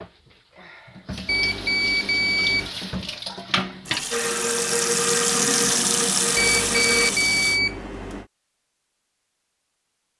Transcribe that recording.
(no speech)